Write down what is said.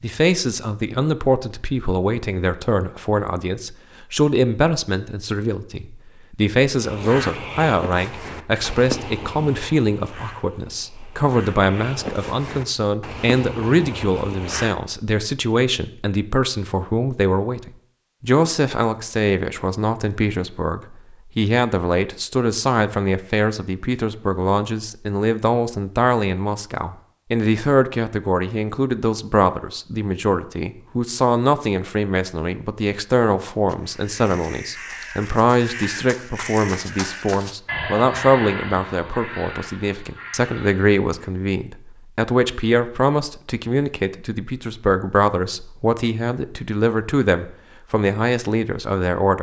The faces of the unimportant people awaiting their turn for an audience showed embarrassment and servility. The faces of those of higher rank expressed a common feeling of awkwardness, covered by a mask of unconcern and ridicule of themselves, their situation, and the person for whom they were waiting. Joseph Alexeyevich was not in Petersburg. He had of late stood aside from the affairs of the Petersburg lodges and lived almost entirely in Moscow. In the third category he included those brothers, the majority, who saw nothing in Freemasonry but the external forms and ceremonies, and prized the strict performance of these forms without troubling about their purport or significance. The second degree was convened, at which Pierre promised to communicate to the Petersburg brothers what he had to deliver to them from the highest leaders of their order.